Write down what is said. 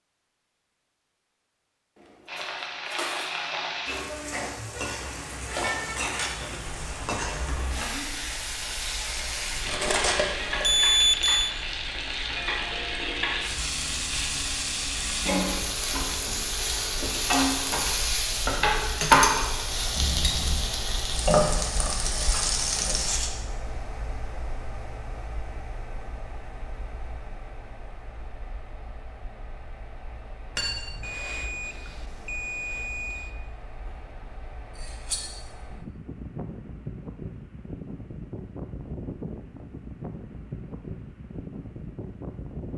(no speech)